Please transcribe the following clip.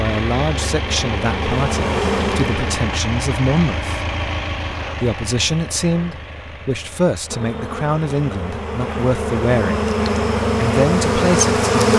a large section of that party to the pretensions of Monmouth. The opposition, it seemed, wished first to make the crown of England not worth the wearing, and then to place it